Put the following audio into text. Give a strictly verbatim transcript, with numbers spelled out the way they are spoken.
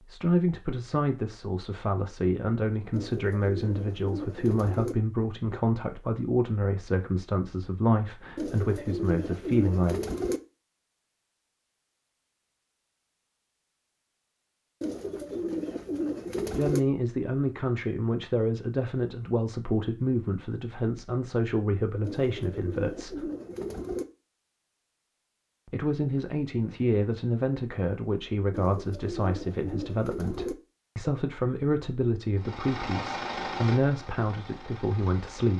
Striving to put aside this source of fallacy, and only considering those individuals with whom I have been brought in contact by the ordinary circumstances of life, and with whose modes of feeling I Germany is the only country in which there is a definite and well-supported movement for the defence and social rehabilitation of inverts. It was in his eighteenth year that an event occurred which he regards as decisive in his development. He suffered from irritability of the prepuce, and the nurse powdered it before he went to sleep.